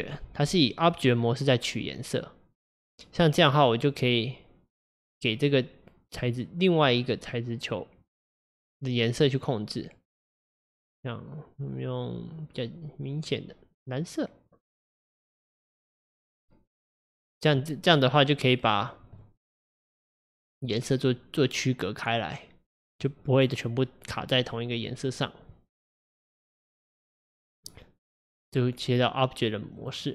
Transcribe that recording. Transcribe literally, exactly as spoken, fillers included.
它是以 Object 模式在取颜色。像这样的话，我就可以给这个材质另外一个材质球的颜色去控制。这样我们用比较明显的蓝色，这样子这样的话就可以把颜色做做区隔开来，就不会全部卡在同一个颜色上。就切到 Object 的模式。